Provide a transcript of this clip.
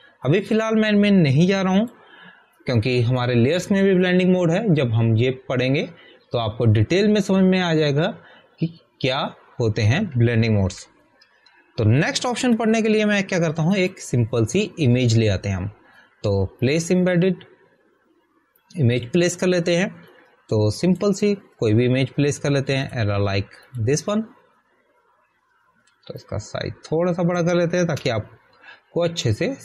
अभी फ़िलहाल मैं इनमें नहीं जा रहा हूँ क्योंकि हमारे लेयर्स में भी ब्लेंडिंग मोड है। जब हम ये पढ़ेंगे तो आपको डिटेल में समझ में आ जाएगा कि क्या होते हैं ब्लेंडिंग मोड्स। तो नेक्स्ट ऑप्शन पढ़ने के लिए मैं क्या करता हूँ, एक सिंपल सी इमेज ले आते हैं हम। तो प्लेस एम्बेडेड इमेज प्लेस कर लेते हैं। तो सिंपल सी कोई भी इमेज प्लेस कर लेते हैं, लाइक दिस वन। तो इसका साइज थोड़ा सा बड़ा कर लेते हैं ताकि आपको अच्छे से